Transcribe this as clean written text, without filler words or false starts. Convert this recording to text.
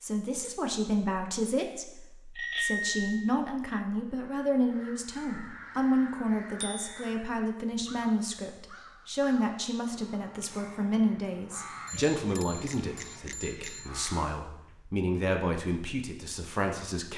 So this is what you've been about, is it? Said she, not unkindly, but rather in an amused tone. On one corner of the desk lay a pile of finished manuscript, showing that she must have been at this work for many days. Gentlemanlike, isn't it? Said Dick, with a smile, meaning thereby to impute it to Sir Francis's